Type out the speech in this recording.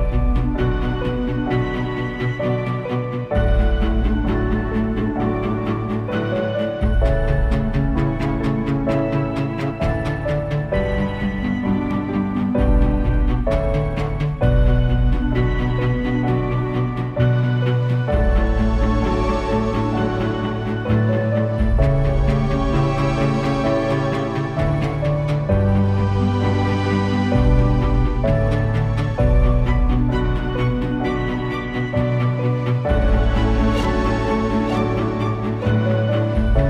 (no speech)